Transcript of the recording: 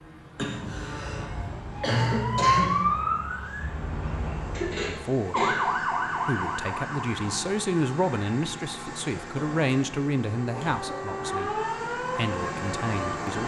Ford, who would take up the duties so soon as Robin and Mistress Fitzooth could arrange to render him the house at Locksley, and what it contained.